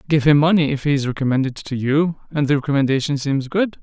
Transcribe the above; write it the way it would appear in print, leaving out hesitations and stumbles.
Give him money if he's recommended to you and the recommendation seems good.